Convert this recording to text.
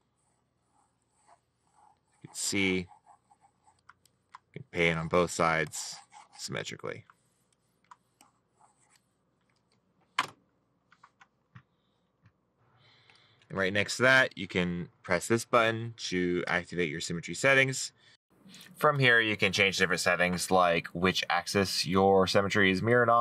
You can see, you can paint on both sides symmetrically. And right next to that, you can press this button to activate your symmetry settings. From here, you can change different settings like which axis your symmetry is mirrored on.